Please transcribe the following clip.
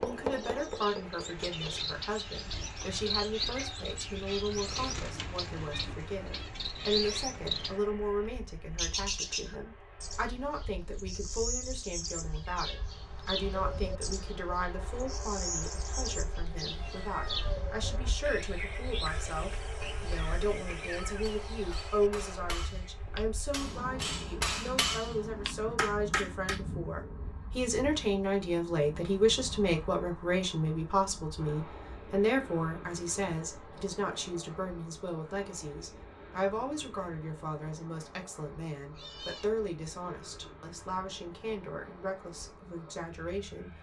What could a better pardon her forgiveness of her husband if she had in the first place been a little more conscious of what there was to forgive, and in the second, a little more romantic in her attachment to him? I do not think that we could fully understand Fielding without it. I do not think that we could derive the full quantity of pleasure from him without it. I should be sure to make a fool of myself. No, I don't want to dance away with you. Oh, Mrs. Armitage, I am so obliged to you. No fellow was ever so obliged to a friend before. He has entertained an idea of late that he wishes to make what reparation may be possible to me, and therefore, as he says, he does not choose to burden his will with legacies. I have always regarded your father as a most excellent man, but thoroughly dishonest, lavishing candor and reckless of exaggeration.